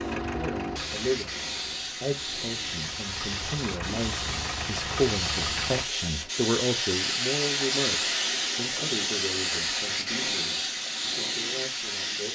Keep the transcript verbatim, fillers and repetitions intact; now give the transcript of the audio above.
A little. Education and continual motion is calling to affection. There were also moral remarks and other ways of contributing.